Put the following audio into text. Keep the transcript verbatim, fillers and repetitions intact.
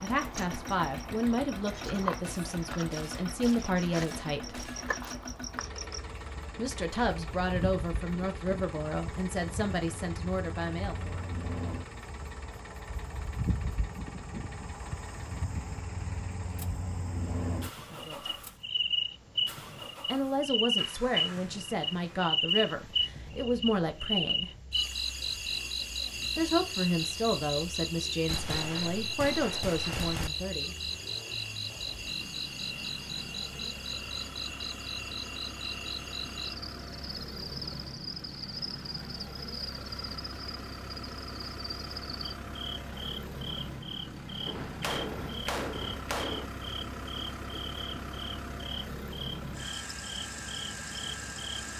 At half past five, one might have looked in at the Simpsons' windows and seen the party at its height. Mister Tubbs brought it over from North Riverboro and said somebody sent an order by mail for it. And Eliza wasn't swearing when she said, "My God, the river." It was more like praying. "There's hope for him still, though," said Miss Jane smilingly, "for I don't suppose he's more than thirty.